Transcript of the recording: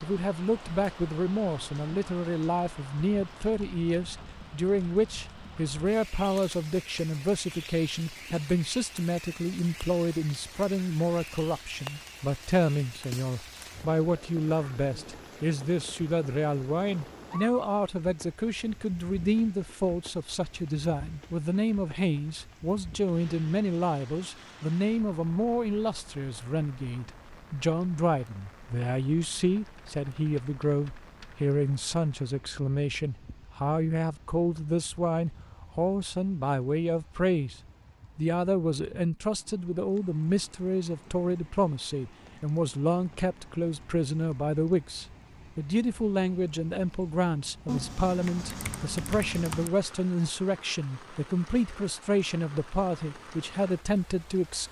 He would have looked back with remorse on a literary life of near 30 years, during which his rare powers of diction and versification had been systematically employed in spreading moral corruption. But tell me, Senor, by what you love best, is this Ciudad Real wine? No art of execution could redeem the faults of such a design. With the name of Hayes was joined in many libels the name of a more illustrious renegade, John Dryden. "There you see," said he of the Grove, hearing Sancho's exclamation, "how you have called this wine wholesome by way of praise." The other was entrusted with all the mysteries of Tory diplomacy, and was long kept close prisoner by the Whigs. The dutiful language and ample grants of his Parliament, the suppression of the Western insurrection, the complete prostration of the party which had attempted to